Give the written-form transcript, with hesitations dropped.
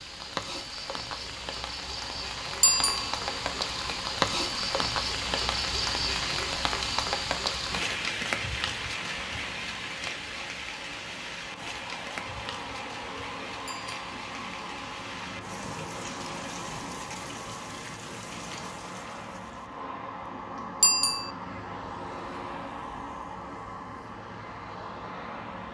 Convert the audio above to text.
(no speech)